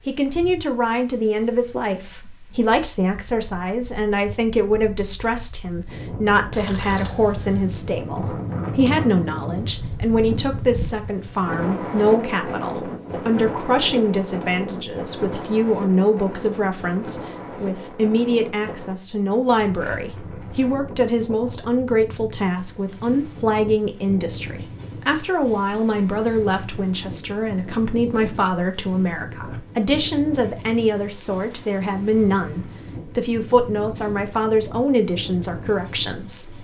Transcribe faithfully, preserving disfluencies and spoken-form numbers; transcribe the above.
He continued to ride to the end of his life. He liked the exercise, and I think it would have distressed him not to have had a horse in his stable. He had no knowledge, and when he took this second farm, no capital, under crushing disadvantages, with few or no books of reference, with immediate access to no library, he worked at his most ungrateful task with unflagging industry. After a while my brother left Winchester and accompanied my father to America. Additions of any other sort there have been none. The few footnotes are my father's own additions or corrections.